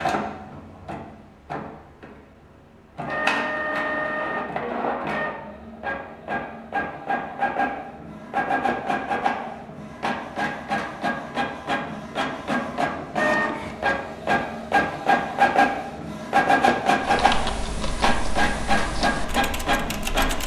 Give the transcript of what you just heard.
(no speech)